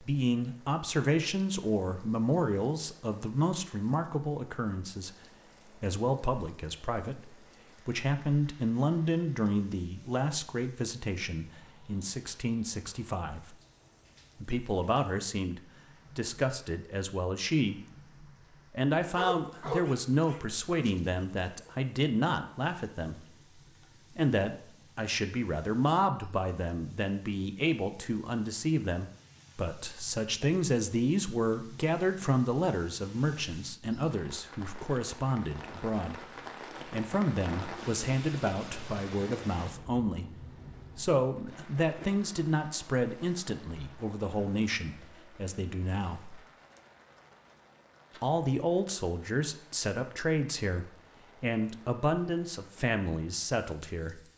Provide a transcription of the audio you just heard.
being observations or memorials of the most remarkable occurrences, as well public as private, which happened in London during the last great visitation in 1665. The people about her seemed disgusted as well as she, and I found there was no persuading them that I did not laugh at them, and that I should be rather mobbed by them than be able to undeceive them. But such things as these were gathered from the letters of merchants and others who corresponded abroad, and from them was handed about by word of mouth only, so that things did not spread instantly over the whole nation, as they do now. All the old soldiers set up trades here, and abundance of families settled here,